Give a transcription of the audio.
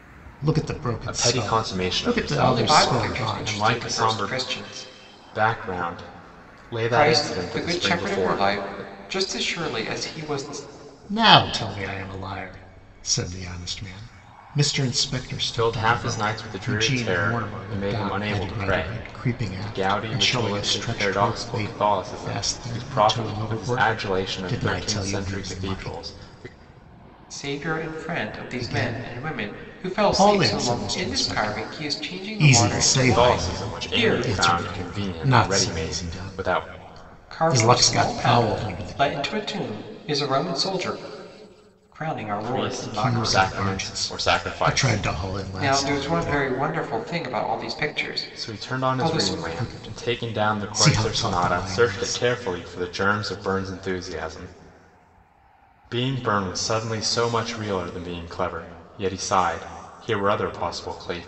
Look at the broken skull. A petty consummation. Look at the other skull drawn. And like a somber background, lay that incident that the good shepherd of your life, just as surely as he was the... Now tell me I am a liar, said the honest man. Mr. Inspector filled half his nights with a dreary terror and made him unable to pray. Creeping out, gouty, ritualistic, paradoxical Catholicism whose prophet with his adulation of 13th century cathedrals. Savior and friend of these men and women who fell asleep so long in this carving, he is changing the water into Catholicism, which Avery found convenient and ready-made without... Carved into a small panel, let into a tomb, is a Roman soldier, crowning our Lord in mockery sacraments or sacrifice. I tried to haul in last. Now, there's one very wonderful thing about all these pictures. So he turned on his reading lamp and, taking down the Kreutzer Sonata, searched it carefully for the germs of Burns' enthusiasm. Being Byrne was suddenly so much realer than being clever, yet he sighed. Here were other possible